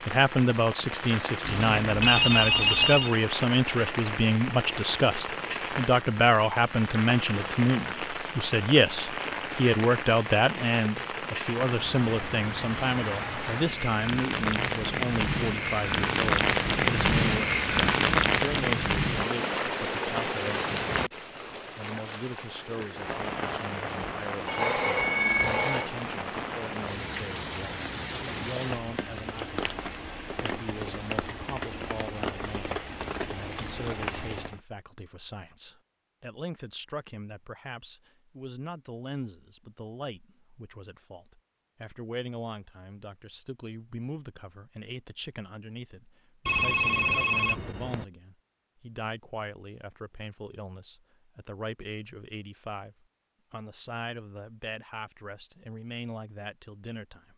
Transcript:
It happened about 1669 that a mathematical discovery of some interest was being much discussed, and Dr. Barrow happened to mention it to Newton, who said yes, he had worked out that and a few other similar things some time ago. By this time, Newton was only 45 years old, but his main work during those years he lived with the calculator. One of the most beautiful stories I've heard concerning his entire absorption and inattention to ordinary affairs of life. Well known as an architect, but he was a most accomplished all-round man and had a considerable taste and faculty for science. At length it struck him that perhaps it was not the lenses, but the light which was at fault. After waiting a long time, Dr. Stukely removed the cover and ate the chicken underneath it, replacing and covering up the bones again. He died quietly after a painful illness at the ripe age of 85, on the side of the bed half-dressed, and remained like that till dinner time.